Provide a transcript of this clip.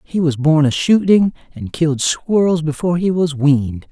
He was born a shooting and killed squirrels before he was weaned.